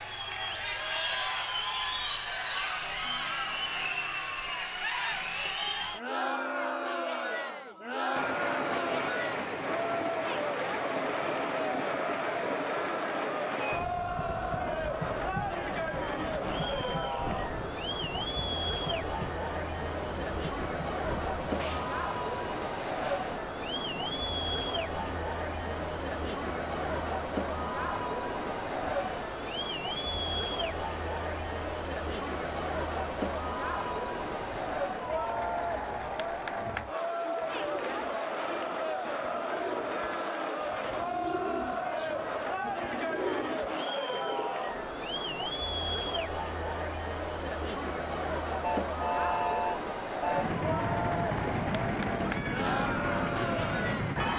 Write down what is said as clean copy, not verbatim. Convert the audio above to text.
(no speech)